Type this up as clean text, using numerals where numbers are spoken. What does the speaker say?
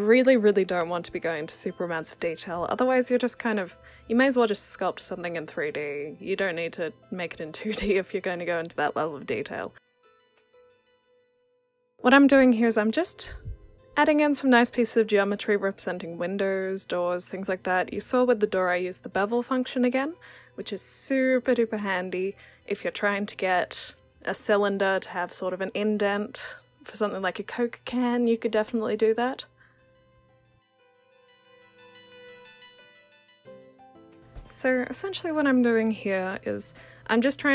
really, really don't want to be going into super amounts of detail, otherwise you're just kind of, you may as well just sculpt something in 3D. You don't need to make it in 2D if you're going to go into that level of detail. What I'm doing here is I'm just adding in some nice pieces of geometry representing windows, doors, things like that. You saw with the door I used the bevel function again, which is super duper handy if you're trying to get a cylinder to have sort of an indent. For something like a Coke can, you could definitely do that. So essentially what I'm doing here is I'm just trying